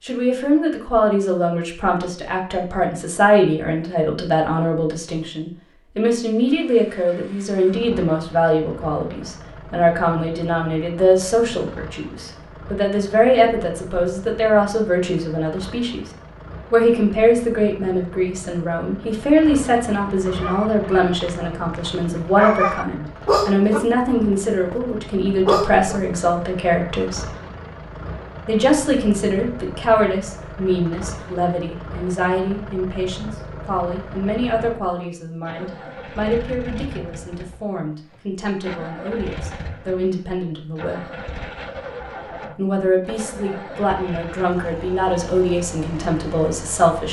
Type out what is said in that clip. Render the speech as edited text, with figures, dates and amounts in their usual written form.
Should we affirm that the qualities alone which prompt us to act our part in society are entitled to that honorable distinction, it must immediately occur that these are indeed the most valuable qualities, and are commonly denominated the social virtues, but that this very epithet supposes that there are also virtues of another species. Where he compares the great men of Greece and Rome, he fairly sets in opposition all their blemishes and accomplishments of whatever kind, and omits nothing considerable which can either depress or exalt their characters. They justly consider that cowardice, meanness, levity, anxiety, impatience, folly, and many other qualities of the mind might appear ridiculous and deformed, contemptible and odious, though independent of the will. And whether a beastly glutton or drunkard be not as odious and contemptible as a selfish